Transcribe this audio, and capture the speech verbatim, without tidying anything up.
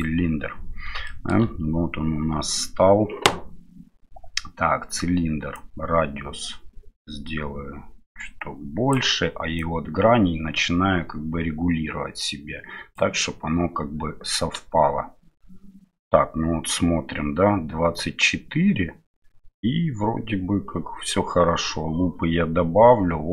цилиндр. Вот он у нас стал. Так, цилиндр, радиус сделаю что больше, а и от граней начинаю как бы регулировать себе, так, чтобы оно как бы совпало. Так, ну вот смотрим, да, двадцать четыре. И вроде бы как все хорошо. Лупы я добавлю.